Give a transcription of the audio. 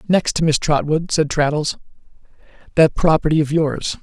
"Next, Miss Trotwood," said Traddles. "That property of yours.